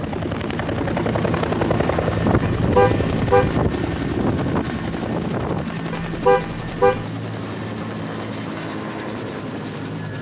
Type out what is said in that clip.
(no speech)